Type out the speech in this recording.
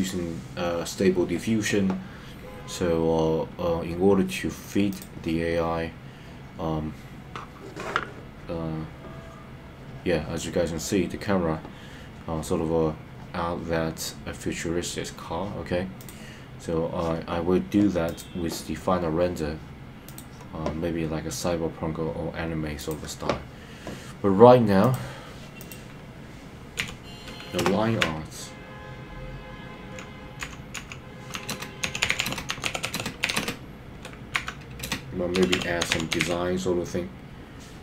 using Stable Diffusion. So in order to feed the AI, yeah, as you guys can see, the camera sort of out that a futuristic car. Okay, so I will do that with the final render, maybe like a cyberpunk or anime sort of style. But right now, the line art, maybe add some design sort of thing.